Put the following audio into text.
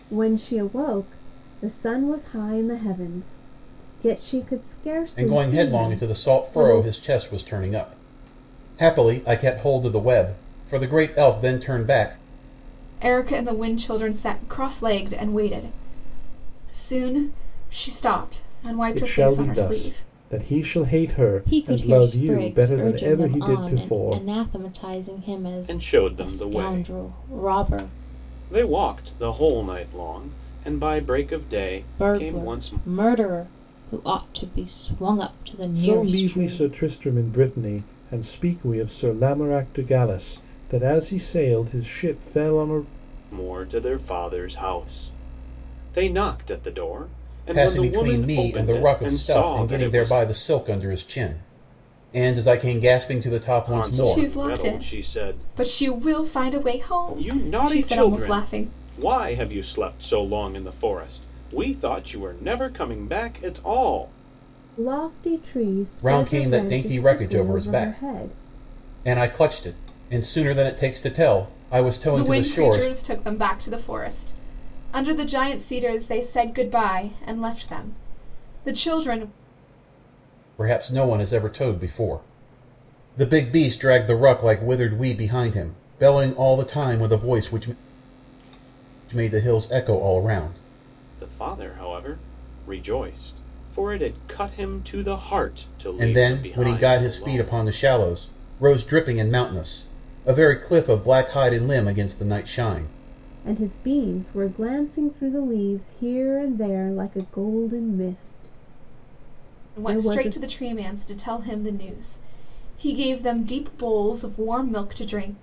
When she awoke, the sun was high in the heavens, yet she could scarcely see him. And going headlong into the salt furrow his chest was turning up. Happily I kept hold of the web, for the great elf then turned back. Erica and the Wind Children sat cross-legged and waited. Soon she stopped and wiped her face on her sleeve. That he shall hate her and love you better than ever he did before. Anathematizing him as and showed them the scoundrel, robber. They walked the whole night long, and by break of day came once more. Murderer, who ought to be swung up to the nearest tree. So leave we Sir Tristram in Brittany, and speak we of Sir Lamorak de Galis, that as he sailed his ship fell on a more to their father's house. They knocked at the door, and passing between me and the ruck of stuff and getting thereby the silk under his chin. And as I came gasping to the top once more, she's locked in, she said, but she will find a way home. You naughty she said, children, almost laughing. Why have you slept so long in the forest? We thought you were never coming back at all. Lofty trees round came that dainty wreckage over his back, and I clutched it, and sooner than it takes to tell, I was towing to the shore. The wind creatures took them back to the forest. Under the giant cedars they said goodbye and left them. The children perhaps no one has ever towed before. The big beast dragged the ruck like withered weed behind him, bellowing all the time with a voice which made the hills echo all around. The father, however, rejoiced, for it had cut him to the heart to leave them behind. And then, when he got his feet upon the shallows, rose dripping and mountainous, a very cliff of black hide and limb against the night shine. And his beams were glancing through the leaves here and there like a golden mist. Went straight to the tree man's to tell him the news. He gave them deep bowls of warm milk to drink,